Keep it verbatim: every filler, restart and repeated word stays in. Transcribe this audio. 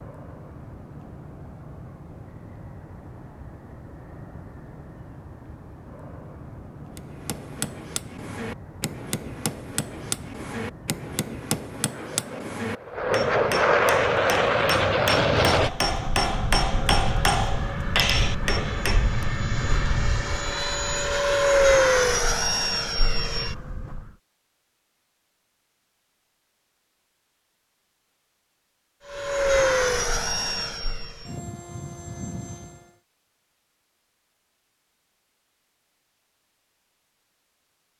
(no speech)